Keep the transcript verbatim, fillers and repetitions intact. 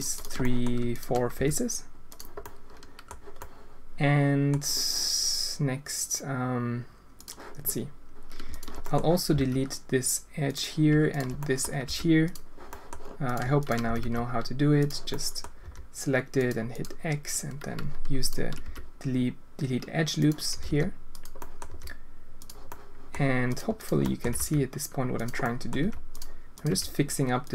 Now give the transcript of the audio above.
three, four faces. And next, um, let's see. I'll also delete this edge here and this edge here. Uh, I hope by now you know how to do it. Just select it and hit X and then use the delete, delete edge loops here. And hopefully you can see at this point what I'm trying to do. I'm just fixing up